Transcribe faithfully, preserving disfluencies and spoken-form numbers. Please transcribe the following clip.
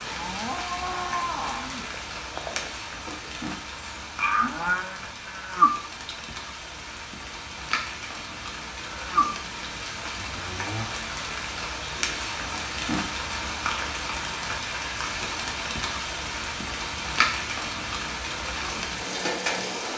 (no speech)